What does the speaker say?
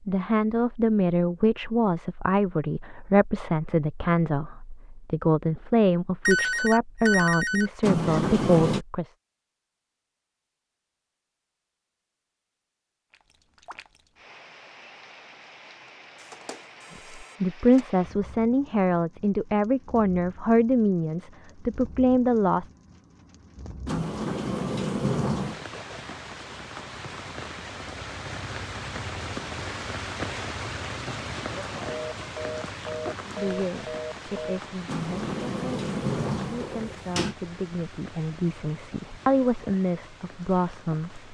The handle of the mirror, which was of ivory, represented the candle, the golden flame of which swept around in a circle the gold crystal. The princess was sending heralds into every corner of her dominions to proclaim the lost. The will. It is inherent themselves with dignity and decency. The valley was a mist of blossoms